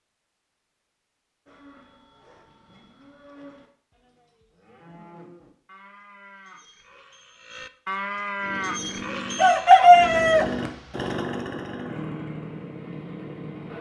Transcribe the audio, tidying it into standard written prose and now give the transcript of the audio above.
(no speech)